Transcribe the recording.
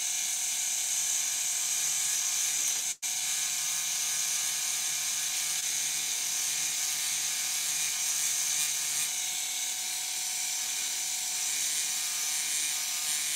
(no speech)